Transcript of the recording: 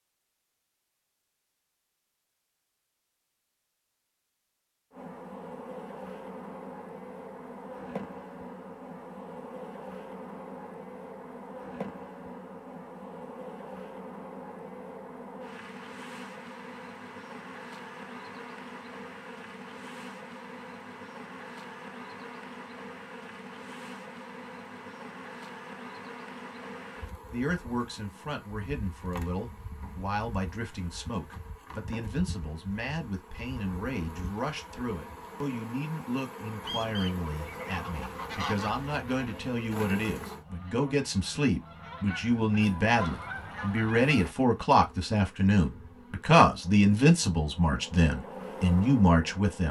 The earthworks in front were hidden for a little while by drifting smoke, but the Invincibles, mad with pain and rage, rushed through it. Oh, you needn't look inquiringly at me, because I'm not going to tell you what it is. But go get some sleep, which you will need badly, and be ready at 4 o'clock this afternoon, because the Invincibles marched then, and you march with them.